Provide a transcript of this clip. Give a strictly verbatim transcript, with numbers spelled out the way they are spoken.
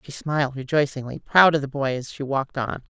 She smiled rejoicingly, proud of the boy as she walked on.